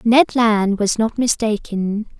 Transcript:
Ned Land was not mistaken.